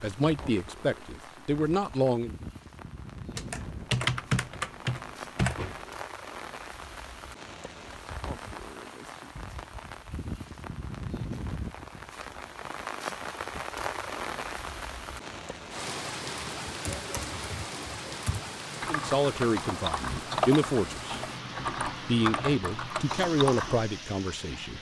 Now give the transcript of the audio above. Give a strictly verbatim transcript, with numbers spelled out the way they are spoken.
As might be expected, they were not long... solitary confinement in the fortress, being able to carry on a private conversation